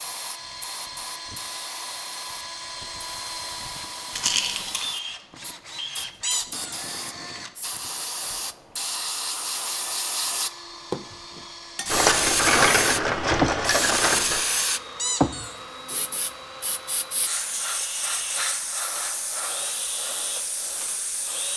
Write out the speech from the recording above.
(no speech)